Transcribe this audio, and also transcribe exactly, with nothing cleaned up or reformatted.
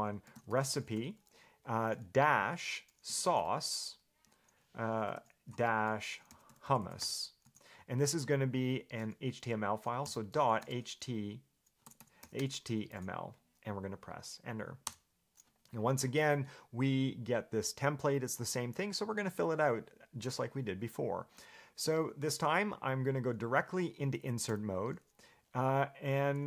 on recipe uh, dash sauce uh, dash hummus. And this is going to be an H T M L file, so dot ht, H T M L, and we're going to press enter. And once again, we get this template. It's the same thing, so we're going to fill it out just like we did before. So this time, I'm going to go directly into insert mode, uh, and